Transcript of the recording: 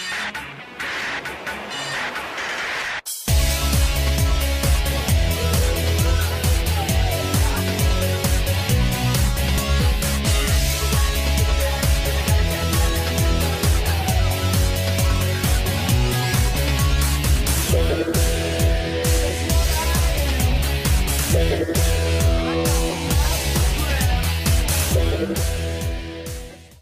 (no speech)